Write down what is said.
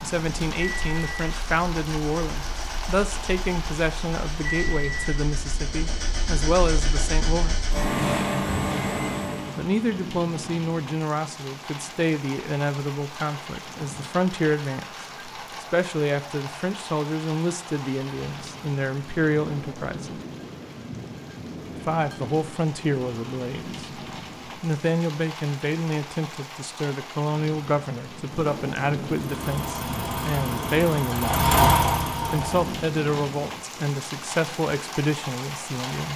1718, the French founded New Orleans, thus taking possession of the gateway to the Mississippi, as well as the St. Lawrence. But neither diplomacy nor generosity could stay the inevitable conflict as the frontier advanced, especially after the French soldiers enlisted the Indians in their imperial enterprises. 5. The whole frontier was ablaze. Nathaniel Bacon vainly attempted to stir the colonial governor to put up an adequate defense, and, failing in that, himself headed a revolt and a successful expedition against the Indians.